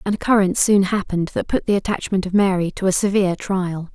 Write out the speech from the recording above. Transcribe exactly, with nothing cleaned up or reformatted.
and occurrence soon happened that put the attachment of Mary to a severe trial.